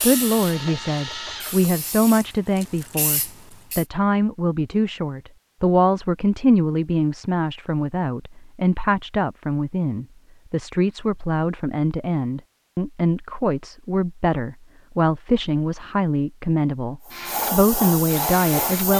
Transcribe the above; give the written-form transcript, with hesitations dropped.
"Good Lord," he said, "we have so much to thank thee for, that time will be too short." The walls were continually being smashed from without and patched up from within. The streets were ploughed from end to end, and quoits were better, while fishing was highly commendable, both in the way of diet as well